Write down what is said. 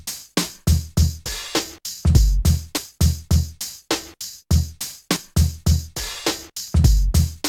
(no speech)